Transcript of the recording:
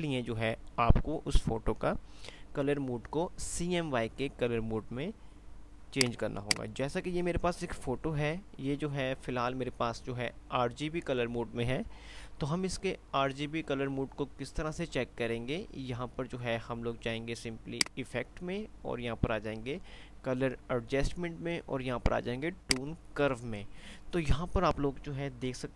लिए जो है आपको उस फोटो का कलर मोड को CMYK कलर मोड में चेंज करना होगा। जैसा कि ये मेरे पास एक फ़ोटो है, ये जो है फ़िलहाल मेरे पास जो है RGB कलर मोड में है। तो हम इसके RGB कलर मोड को किस तरह से चेक करेंगे, यहाँ पर जो है हम लोग जाएंगे सिंपली इफ़ेक्ट में और यहाँ पर आ जाएंगे कलर एडजस्टमेंट में और यहाँ पर आ जाएंगे टून कर्व में। तो यहाँ पर आप लोग जो है देख सकते